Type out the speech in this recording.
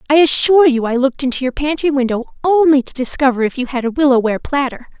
I assure you I looked into your pantry window only to discover if you had a Willow-Ware platter.